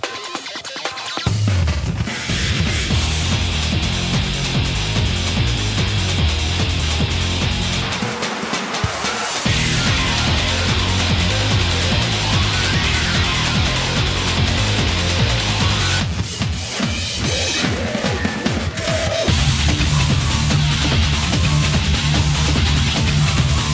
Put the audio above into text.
(no speech)